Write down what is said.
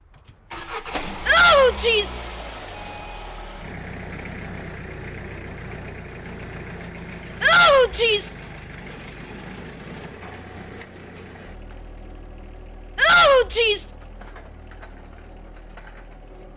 Oh, jeez! Oh, jeez! Oh, jeez!